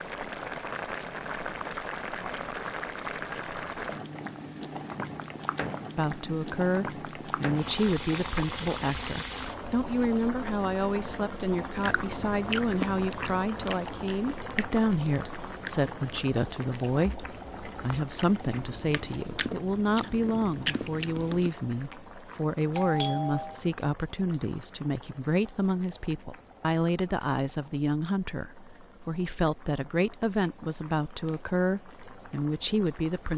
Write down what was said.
about to occur, in which he would be the principal actor. Don't you remember how I always slept in your cot beside you, and how you cried till I came? "Sit down here," said Uncheedah to the boy. "I have something to say to you. It will not be long before you will leave me, for a warrior must seek opportunities to make him great among his people." Dilated the eyes of the young hunter, for he felt that a great event was about to occur, in which he would be the principal